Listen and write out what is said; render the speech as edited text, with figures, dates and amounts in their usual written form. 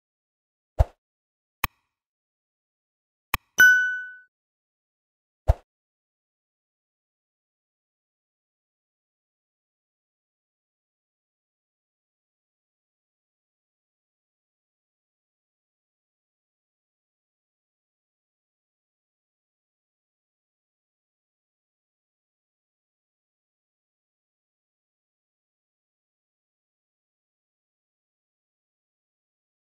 (no speech)